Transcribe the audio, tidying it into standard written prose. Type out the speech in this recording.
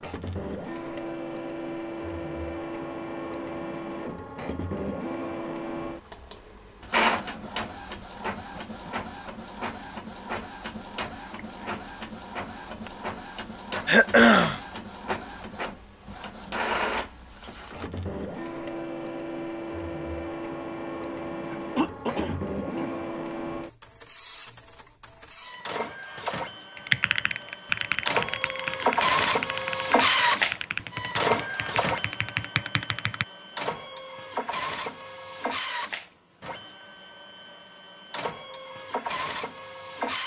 (no speech)